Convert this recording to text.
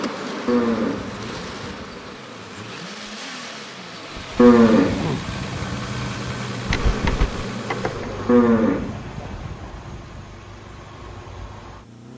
(no speech)